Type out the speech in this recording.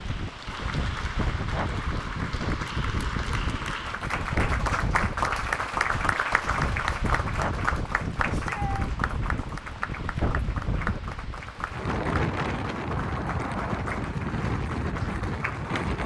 (no speech)